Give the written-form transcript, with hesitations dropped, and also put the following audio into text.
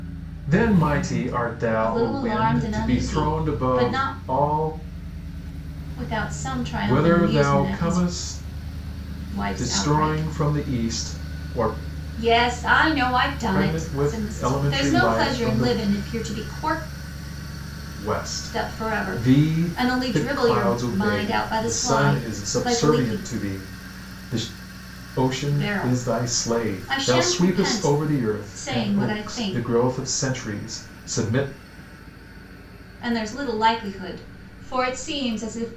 Then mighty art thou, O wind, to be throned above all, without some triumphant whether thou comest destroying from the east, or yes, I know, I've done it. There's no pleasure in living if you're to be corked west up forever, and only dribble your mind out by the slide. The sun is subservient to thee. The ocean is thy slave. Thou sweepest over the earth, saying what I think. The growth of centuries. Submit. And there's little likelihood, for it seems as if